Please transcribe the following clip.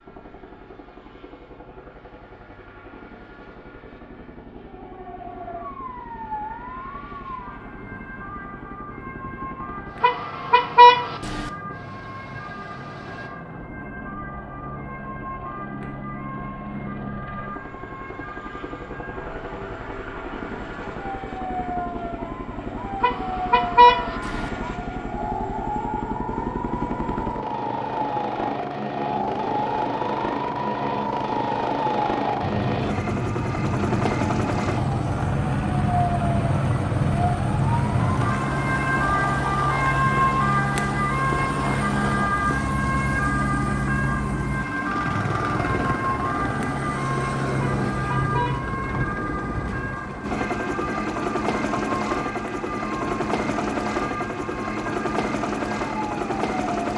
(no speech)